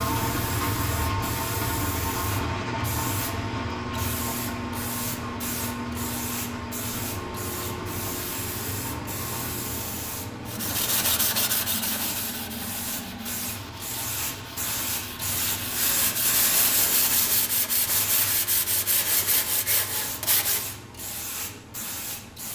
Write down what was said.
(no speech)